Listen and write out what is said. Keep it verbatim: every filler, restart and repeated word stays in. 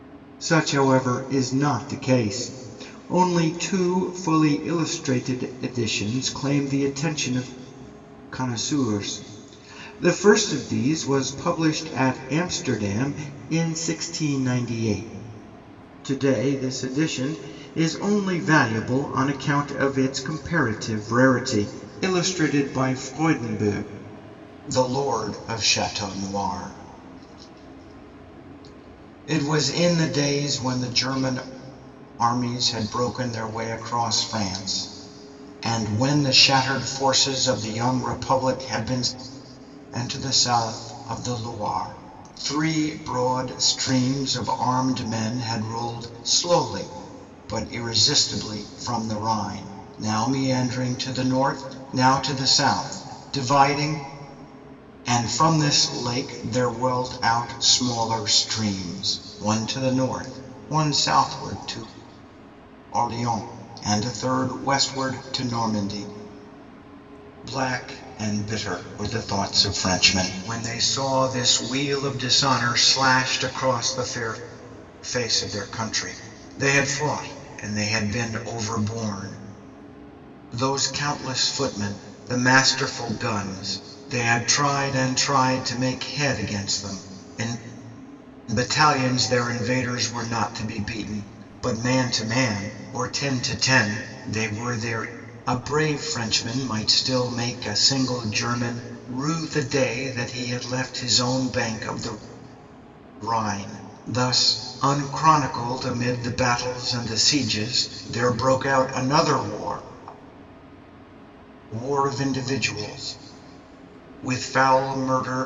Such, however, is not the case. Only two fully illustrated editions claim the attention of connoisseurs. The first of these was published at Amsterdam in sixteen ninety-eight. Today, this edition is only valuable on account of its comparative rarity, illustrated by Freudenberg, the Lord of Chateau Noir. It was in the days when the German armies had broken their way across France, and when the shattered forces of the young Republic had been and to the south of the Loire, three broad streams of armed men had rolled slowly but irresistibly from the Rhine, now meandering to the north, now to the south, dividing, and from this lake there welled out smaller streams, one to the north, one southward to Orleans, and a third westward to Normandy. Black and bitter were the thoughts of Frenchmen when they saw this wheel of dishonor slashed across the fair face of their country. They had fought, and they had been overborne. Those countless footmen, the masterful guns, they had tried and tried to make head against them. In battalions their invaders were not to be beaten, but man to man, or ten to ten, they were there. A brave Frenchman might still make a single German rue the day that he had left his own bank of the Rhine. Thus, unchronicled amid the battles and the sieges, there broke out another war, war of individuals, with foul murder